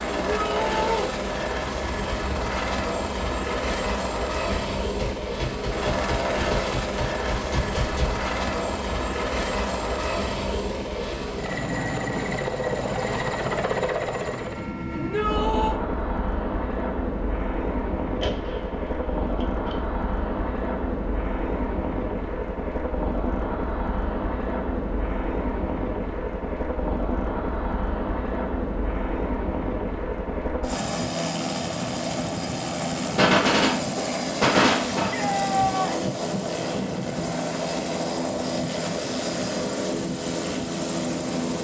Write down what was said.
(no speech)